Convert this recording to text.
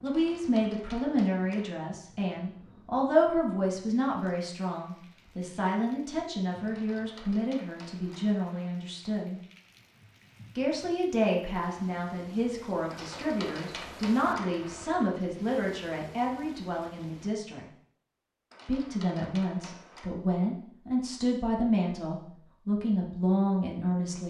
Louise made the preliminary address, and, although her voice was not very strong, the silent intention of her hearers permitted her to be generally understood. Scarcely a day passed now that his corps of distributors did not leave some of his literature at every dwelling in the district. Speak to them at once, but went and stood by the mantel, looking up long and earnestly